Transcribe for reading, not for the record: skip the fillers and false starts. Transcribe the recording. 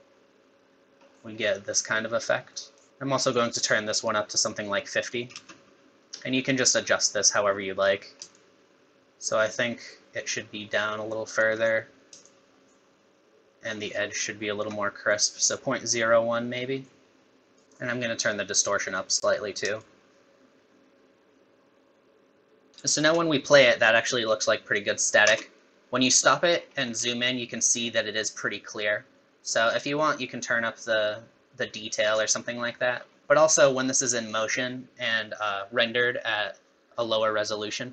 we get this kind of effect. I'm also going to turn this one up to something like 50, and you can just adjust this however you like. So I think it should be down a little further, and the edge should be a little more crisp, so 0.01 maybe. And I'm going to turn the distortion up slightly too. So now when we play it, that actually looks like pretty good static. When you stop it and zoom in, you can see that it is pretty clear. So if you want, you can turn up the detail or something like that. But also when this is in motion and rendered at a lower resolution,